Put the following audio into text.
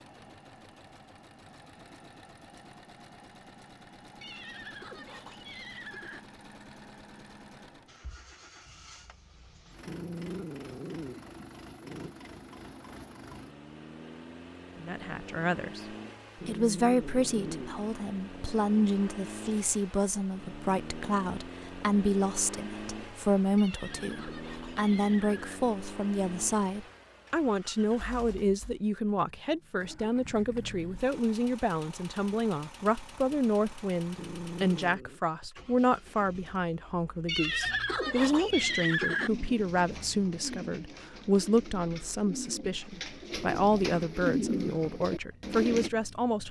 Nuthatch or others. It was very pretty to behold him plunge into the fleecy bosom of a bright cloud and be lost in it for a moment or two, and then break forth from the other side. I want to know how it is that you can walk headfirst down the trunk of a tree without losing your balance and tumbling off. Rough Brother North Wind and Jack Frost were not far behind Honker the Goose. There was another stranger who Peter Rabbit soon discovered was looked on with some suspicion by all the other birds of the old orchard, for he was dressed almost